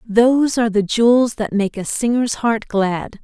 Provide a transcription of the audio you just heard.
Those are the jewels that make a singer's heart glad.